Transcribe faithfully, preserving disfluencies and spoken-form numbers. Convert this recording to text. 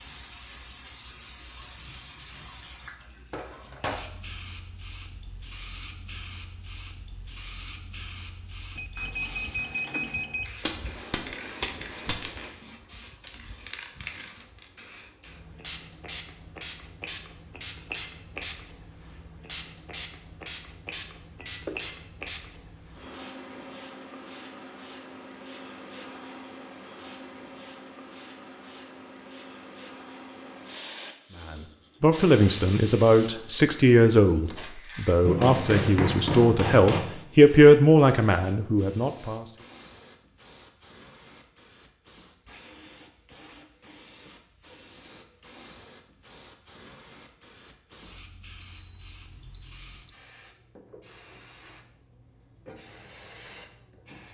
Doctor Livingstone is about sixty years old, though after he was restored to health, he appeared more like a man who had not passed...